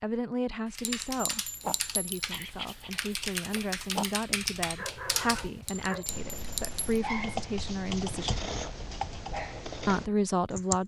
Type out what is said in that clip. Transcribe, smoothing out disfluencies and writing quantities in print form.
Evidently it has to be so, said he to himself, and hastily undressing, he got into bed, happy and agitated, but free from hesitation or indecision. Not the result of logical